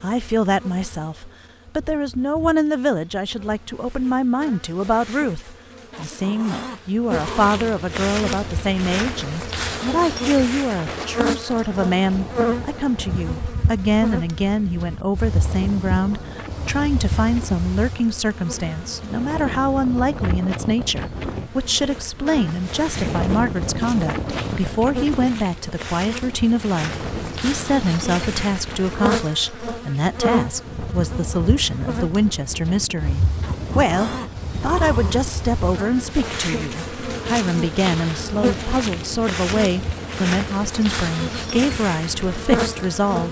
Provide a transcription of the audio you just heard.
I feel that myself, but there is no one in the village I should like to open my mind to about Ruth, and seeing that you are a father of a girl about the same age, and that I feel you are a true sort of a man, I come to you." Again and again he went over the same ground, trying to find some lurking circumstance, no matter how unlikely in its nature, which should explain and justify Margaret's conduct. Before he went back to the quiet routine of life, he set himself a task to accomplish, and that task was the solution of the Winchester mystery. "Well, thought I would just step over and speak to you," Hiram began in a slow, puzzled sort of a way, Clement Austin's brain gave rise to a fixed resolve.